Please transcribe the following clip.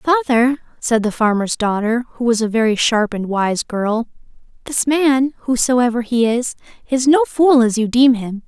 "Father," said the farmer's daughter, who was a very sharp and wise girl, "this man, whosoever he is no fool as you deem him.